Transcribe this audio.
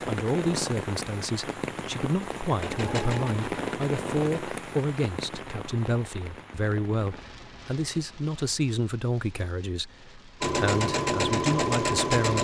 Under all these circumstances, she could not quite make up her mind either for or against Captain Bellfield. Very well, and this is not a season for donkey carriages, and as we do not like to spare our